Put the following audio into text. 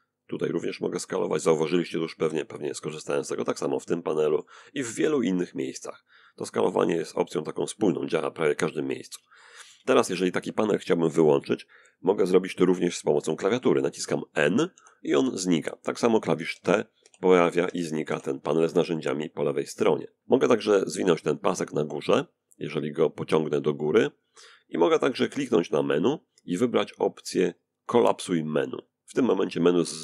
Tutaj również mogę skalować, zauważyliście już pewnie skorzystałem z tego tak samo w tym panelu i w wielu innych miejscach. To skalowanie jest opcją taką wspólną, działa prawie w każdym miejscu. Teraz jeżeli taki panel chciałbym wyłączyć, mogę zrobić to również z pomocą klawiatury. Naciskam N i on znika. Tak samo klawisz T pojawia i znika ten panel z narzędziami po lewej stronie. Mogę także zwinąć ten pasek na górze, jeżeli go pociągnę do góry i mogę także kliknąć na menu i wybrać opcję kolapsuj menu. W tym momencie menu